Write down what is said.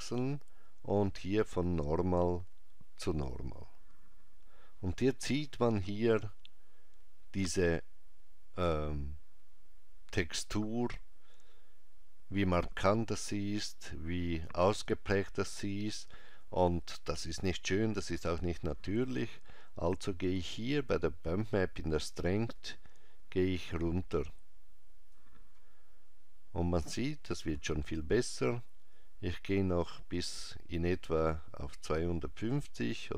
wechseln und hier von Normal zu Normal. Und jetzt sieht man hier diese Textur, wie markant das ist, wie ausgeprägt das ist, und das ist nicht schön, das ist auch nicht natürlich. Also gehe ich hier bei der Bump Map in der Strength, gehe ich runter. Und man sieht, das wird schon viel besser. Ich gehe noch bis in etwa auf 250